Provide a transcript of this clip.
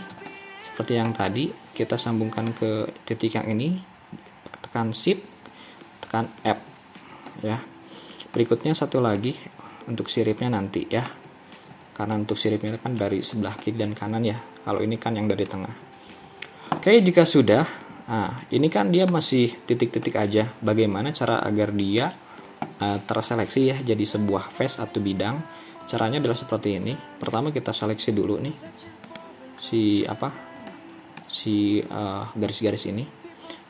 Seperti yang tadi, kita sambungkan ke titik yang ini, tekan Shift, tekan F ya. Berikutnya satu lagi untuk siripnya nanti ya, karena untuk siripnya kan dari sebelah kiri dan kanan ya, kalau ini kan yang dari tengah. Oke, jika sudah, nah ini kan dia masih titik-titik aja. Bagaimana cara agar dia terseleksi ya jadi sebuah face atau bidang? Caranya adalah seperti ini. Pertama kita seleksi dulu nih si garis-garis ini.